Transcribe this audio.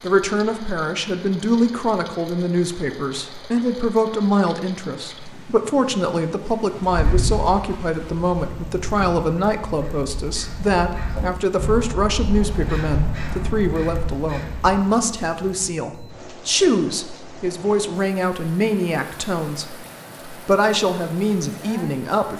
The return of Parrish had been duly chronicled in the newspapers, and had provoked a mild interest. But fortunately, the public mind was so occupied at the moment with the trial of a nightclub hostess that, after the first rush of newspapermen, the three were left alone. "I must have Lucille. Choose!" His voice rang out in maniac tones. "But I shall have means of evening up